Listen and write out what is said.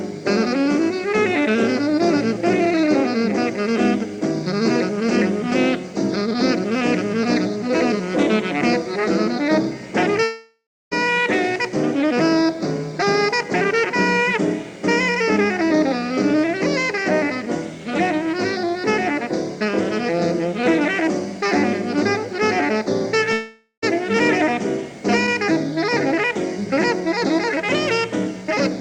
(no speech)